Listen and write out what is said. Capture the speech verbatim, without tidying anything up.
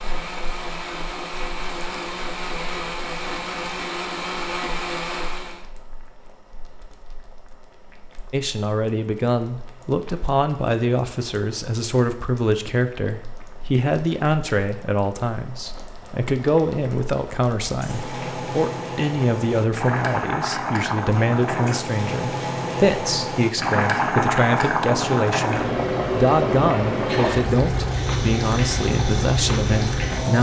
Already begun. Looked upon by the officers as a sort of privileged character, he had the entree at all times, and could go in without countersign, or any of the other formalities usually demanded from a stranger. "Fits," he exclaimed with a triumphant gesticulation. "Doggone if it don't," being honestly in possession of him.